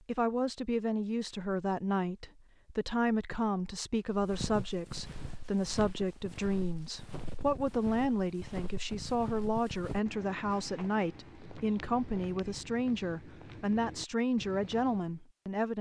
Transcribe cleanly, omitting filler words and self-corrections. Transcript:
If I was to be of any use to her that night, the time had come to speak of other subjects than the subject of dreams. What would the landlady think if she saw her lodger enter the house at night in company with a stranger, and that stranger a gentleman, and evidently